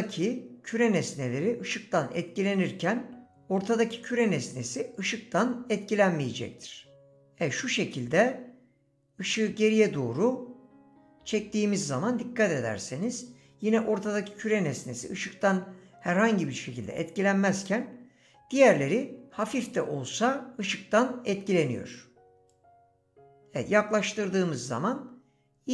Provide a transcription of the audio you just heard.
ki küre nesneleri ışıktan etkilenirken ortadaki küre nesnesi ışıktan etkilenmeyecektir. Şu şekilde ışığı geriye doğru çektiğimiz zaman dikkat ederseniz yine ortadaki küre nesnesi ışıktan herhangi bir şekilde etkilenmezken diğerleri hafif de olsa ışıktan etkileniyor. Yaklaştırdığımız zaman